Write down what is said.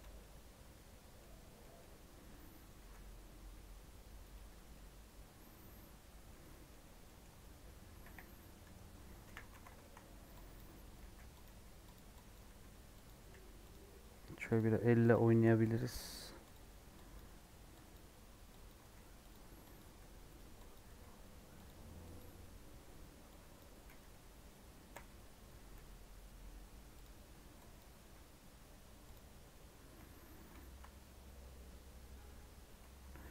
Şöyle bir elle oynayabiliriz.